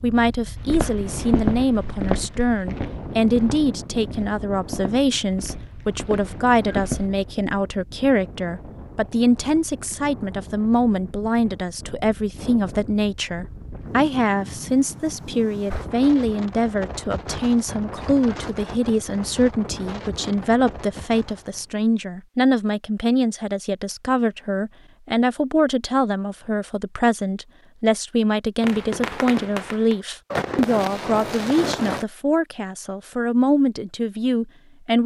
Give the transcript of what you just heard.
we might have easily seen the name upon her stern, and indeed taken other observations, which would have guided us in making out her character, but the intense excitement of the moment blinded us to everything of that nature. I have, since this period, vainly endeavored to obtain some clue to the hideous uncertainty which enveloped the fate of the stranger. None of my companions had as yet discovered her, and I forbore to tell them of her for the present, lest we might again be disappointed of relief. Yaw brought the region of the forecastle for a moment into view, and